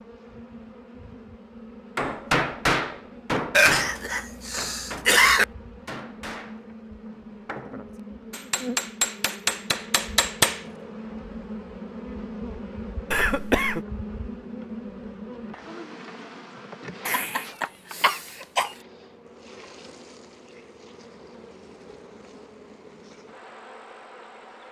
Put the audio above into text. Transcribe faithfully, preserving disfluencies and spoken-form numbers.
(no speech)